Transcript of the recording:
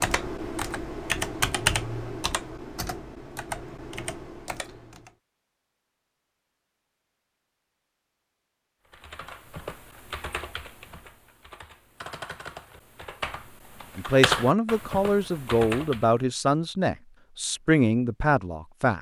and placed one of the collars of gold about his son's neck, springing the padlock fast.